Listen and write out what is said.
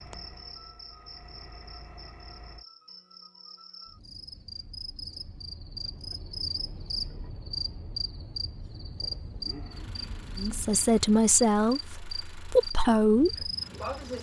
I said to myself, the pole?